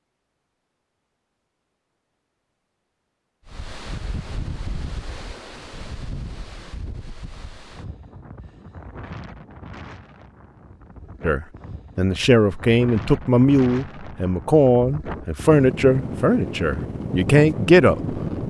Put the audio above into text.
Then the sheriff came and took my mule and my corn and furniture. Furniture? You can't get up.